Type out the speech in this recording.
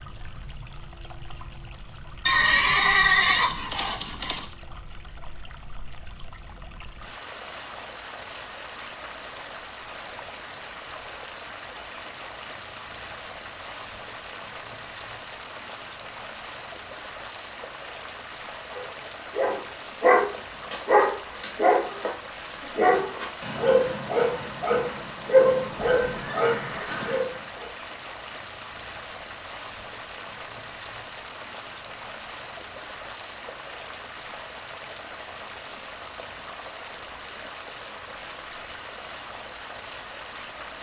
(no speech)